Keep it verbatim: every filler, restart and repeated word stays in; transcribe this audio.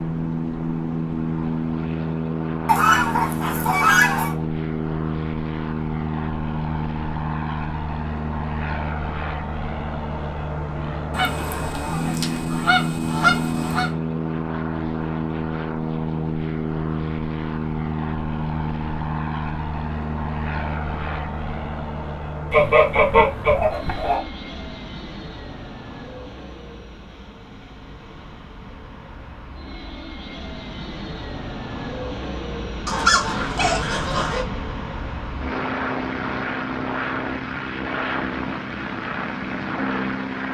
(no speech)